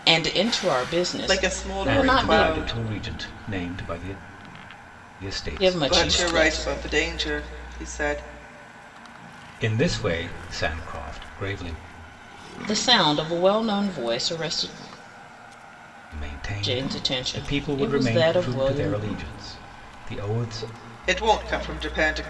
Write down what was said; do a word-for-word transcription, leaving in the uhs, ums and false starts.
and into our business. Like a smolder will not be to a regent named by the, the estates. Give much but you're right about the danger, he said. In this way, Sancroft gravely. The sound of a well-known voice arrested Jane's attention. The people would remain true to their allegiance. The oaths. It won't come from Japan to